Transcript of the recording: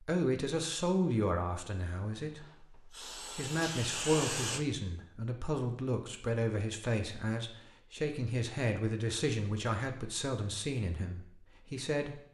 Oh, it is a soul you are after now, is it? His madness foiled his reason, and a puzzled look spread over his face as, shaking his head with a decision which I had but seldom seen in him, he said,